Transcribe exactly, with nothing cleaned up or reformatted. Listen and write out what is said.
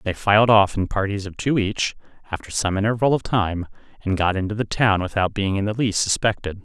They filed off in parties of two each, after some interval of time, and got into the town without being in the least suspected.